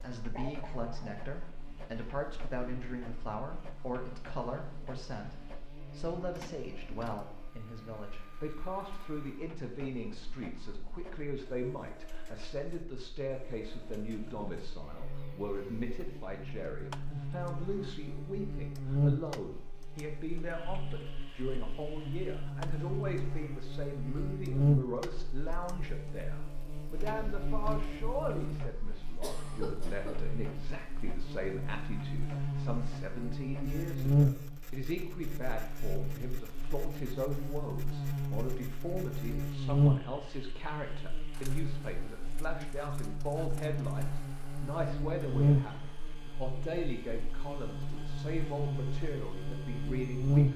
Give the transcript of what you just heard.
As the bee collects nectar and departs without injuring the flower, or its color, or scent, so let a sage dwell in his village. They passed through the intervening streets as quickly as they might, ascended the staircase of their new domicile, were admitted by Jerry, and found Lucy weeping, alone. He had been there often, during a whole year, and had always been the same moody and morose lounger there. Madame Defarge, surely, said Miss Lodge, you had left her in exactly the same attitude some 17 years ago. It is equally bad form for him to flaunt his own woes, or the deformity of someone else's character, in newspapers that flashed out in bold headlines, nice weather we had, or daily gave columns to the same old material you had been reading week